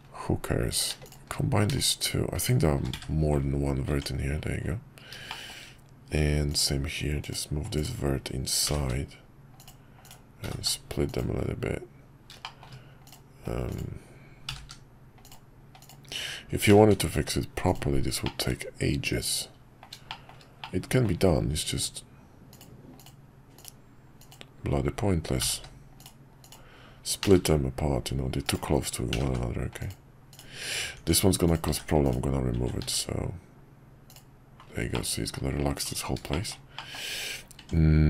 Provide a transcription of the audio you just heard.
Who cares? Combine these two. I think there are more than one vert in here. There you go. And same here. Just move this vert inside and split them a little bit. If you wanted to fix it properly, this would take ages. It can be done. It's just bloody pointless. Split them apart, you know, they're too close to one another, okay? This one's gonna cause problem, I'm gonna remove it, so... There you go, see, it's gonna relax this whole place.